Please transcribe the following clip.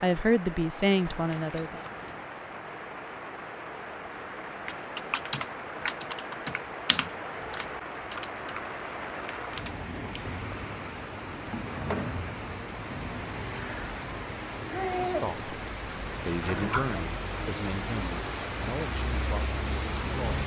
I have heard the bees saying to one another that Stop. Please, every room is maintained. Knowledge and